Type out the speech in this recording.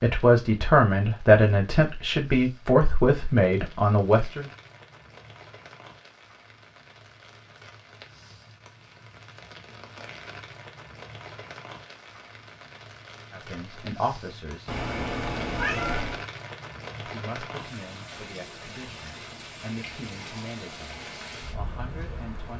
It was determined that an attempt should be forthwith made on the western captains and officers who mustered men for the expedition, and the king commanded them. 120